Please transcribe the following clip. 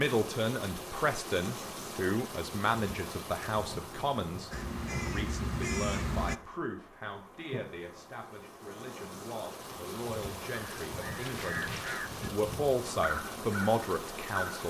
Middleton and Preston, who, as managers of the House of Commons, recently learned by proof how dear the established religion was to the royal gentry of England, were also for moderate counsel